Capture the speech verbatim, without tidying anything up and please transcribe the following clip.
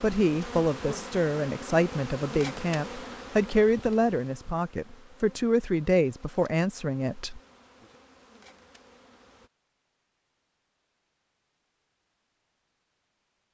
But he, full of the stir and excitement of a big camp, had carried the letter in his pocket for two or three days before answering it.